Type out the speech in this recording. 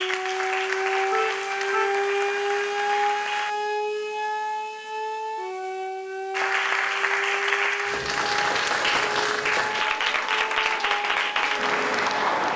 (no speech)